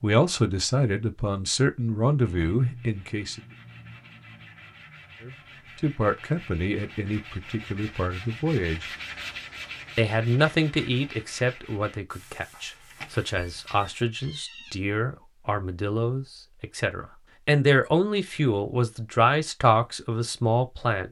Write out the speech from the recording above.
We also decided upon certain rendezvous in case to part company at any particular part of the voyage. They had nothing to eat except what they could catch, such as ostriches, deer, armadillos, etc. And their only fuel was the dry stalks of a small plant